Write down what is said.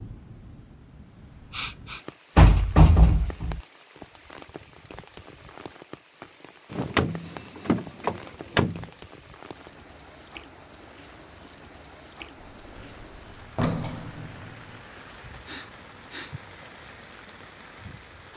(no speech)